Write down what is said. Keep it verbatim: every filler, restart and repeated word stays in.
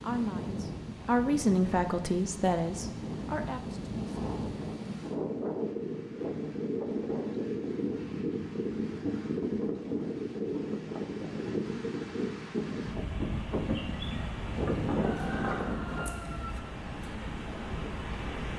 Our minds, our reasoning faculties, that is, are apt to be flawed.